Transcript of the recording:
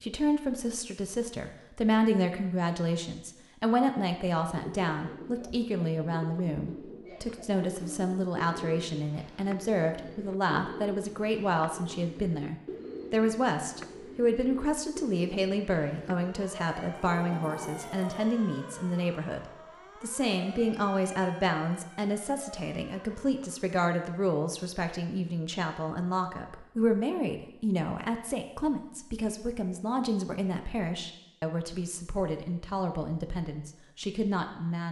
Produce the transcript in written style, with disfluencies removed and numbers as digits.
She turned from sister to sister, demanding their congratulations, and when at length they all sat down, looked eagerly around the room, took notice of some little alteration in it, and observed, with a laugh, that it was a great while since she had been there. There was West, who had been requested to leave Haileybury owing to his habit of borrowing horses and attending meets in the neighbourhood, the same being always out of bounds and necessitating a complete disregard of the rules respecting evening chapel and lock-up. We were married, you know, at St. Clement's, because Wickham's lodgings were in that parish, were to be supported in tolerable independence. She could not manage